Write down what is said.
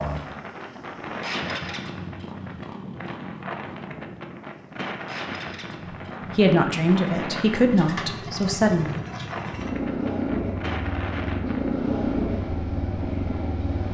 He had not dreamed of it. He could not, so suddenly.